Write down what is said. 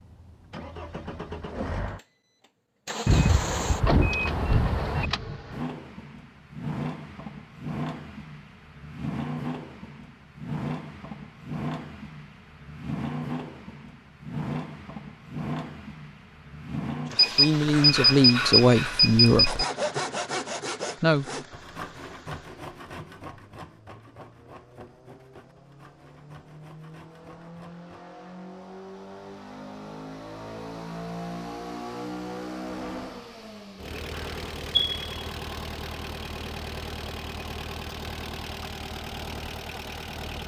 3 millions of leagues away from Europe. No.